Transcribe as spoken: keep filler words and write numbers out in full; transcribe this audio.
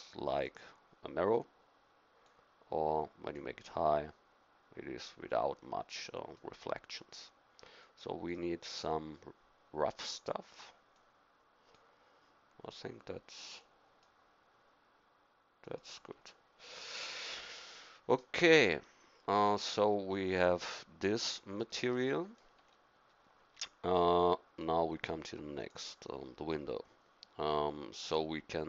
like a mirror, or when you make it high, it is without much uh, reflections. So we need some rough stuff. I think that's that's good. Okay, uh, so we have this material. Uh, now we come to the next, um, the window. Um, so we can